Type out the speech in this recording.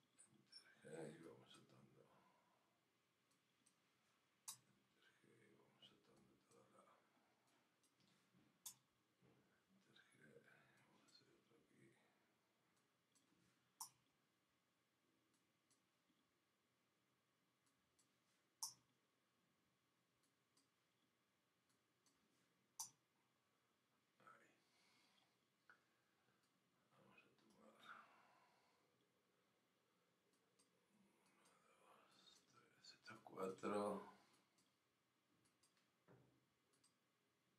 Y vamos atando. Vamos atando toda la... Vamos a hacer otro aquí. Estos 4